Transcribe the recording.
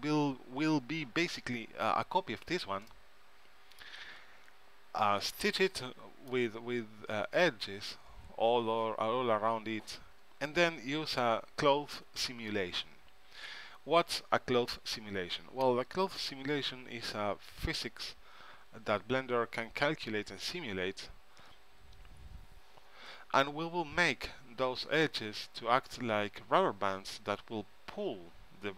will be basically a copy of this one. Stitch it with edges all around it, and then use a cloth simulation. What's a cloth simulation? Well, a cloth simulation is a physics that Blender can calculate and simulate, and we will make those edges to act like rubber bands that will pull the